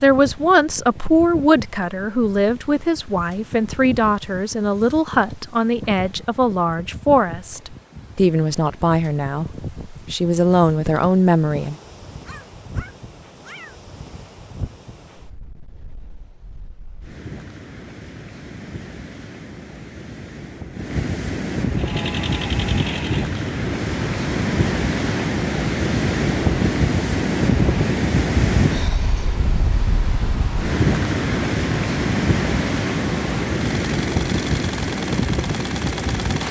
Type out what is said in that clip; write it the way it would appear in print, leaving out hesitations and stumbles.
There was once a poor woodcutter who lived with his wife and 3 daughters in a little hut on the edge of a large forest. Stephen was not by her now. She was alone with her own memory.